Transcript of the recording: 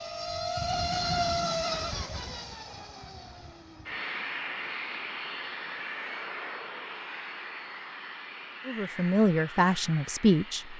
Over-familiar fashion of speech,